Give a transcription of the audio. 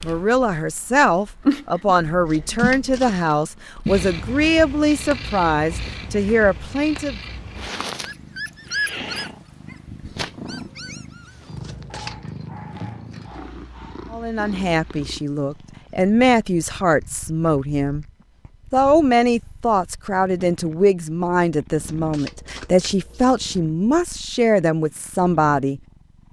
Marilla herself, upon her return to the house, was agreeably surprised to hear a plaintive... All and unhappy she looked, and Matthew's heart smote him. So many thoughts crowded into Wig's mind at this moment that she felt she must share them with somebody.